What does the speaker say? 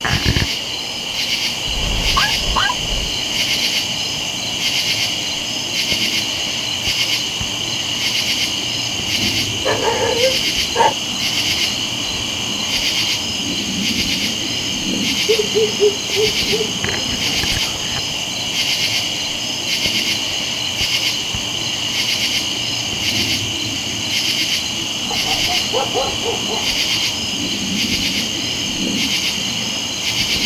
(no speech)